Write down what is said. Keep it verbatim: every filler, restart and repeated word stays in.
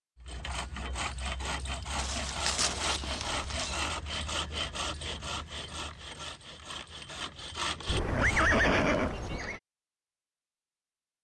(no speech)